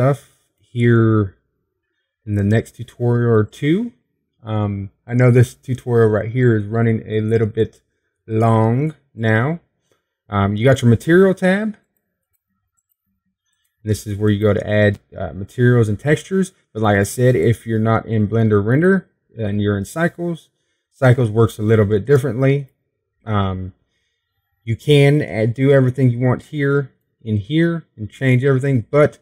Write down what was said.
stuff here in the next tutorial or two. I know this tutorial right here is running a little bit long now. You got your material tab. This is where you go to add materials and textures. But like I said, if you're not in Blender Render and you're in Cycles, Cycles works a little bit differently. You can do everything you want here and change everything, but